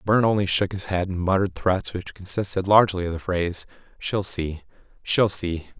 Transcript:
Byrne only shook his head and muttered threats which consisted largely of the phrase, "She'll see. She'll see."